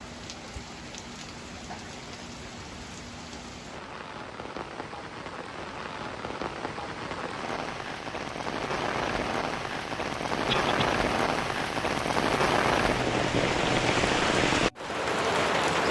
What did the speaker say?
(no speech)